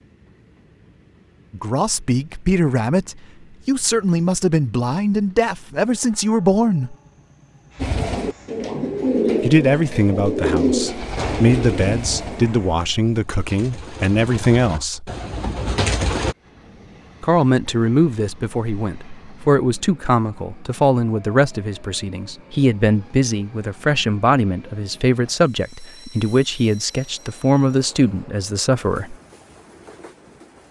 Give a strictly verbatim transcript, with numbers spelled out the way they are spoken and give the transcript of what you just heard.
Grosbeak, Peter Rabbit, you certainly must have been blind and deaf ever since you were born. You did everything about the house. Made the beds, did the washing, the cooking, and everything else. Carl meant to remove this before he went, for it was too comical to fall in with the rest of his proceedings. He had been busy with a fresh embodiment of his favorite subject, into which he had sketched the form of the student as the sufferer.